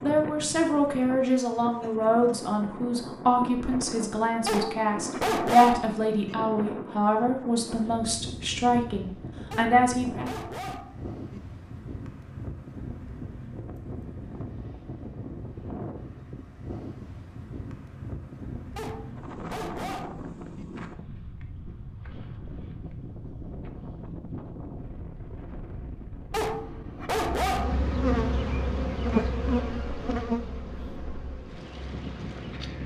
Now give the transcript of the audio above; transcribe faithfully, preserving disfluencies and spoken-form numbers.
There were several carriages along the roads on whose occupants his glance was cast. That of Lady Aoi, however, was the most striking, and as he